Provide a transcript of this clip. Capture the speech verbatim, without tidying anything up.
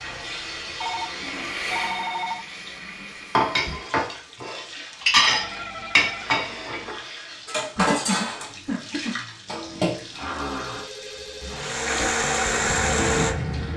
(no speech)